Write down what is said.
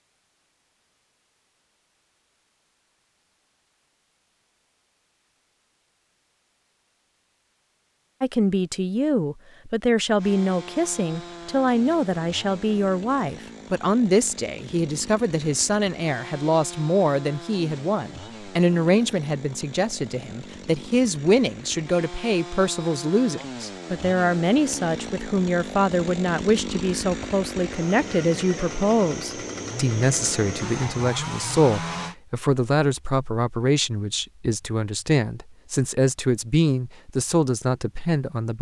I can be to you, but there shall be no kissing till I know that I shall be your wife. But on this day he had discovered that his son and heir had lost more than he had won, and an arrangement had been suggested to him that his winnings should go to pay Percival's losings. But there are many such with whom your father would not wish to be so closely connected as you propose. Deemed necessary to the intellectual soul, for the latter's proper operation, which is to understand, since as to its being, the soul does not depend on the